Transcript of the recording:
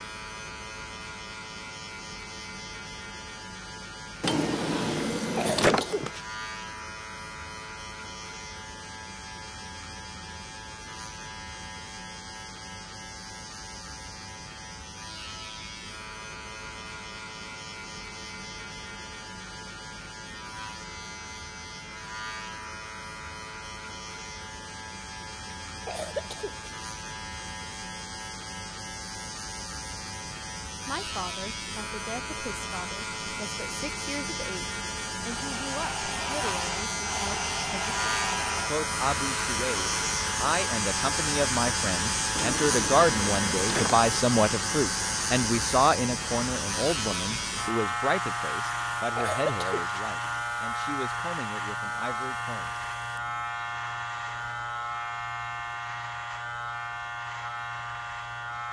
My father, at the death of his father, was but 6 years of age, and he grew up literally without education. Quote Abu Suwaid, I and a company of my friends entered a garden one day to buy somewhat of fruit, and we saw in a corner an old woman who was bright of face, but her head hair was white, and she was combing it with an ivory comb.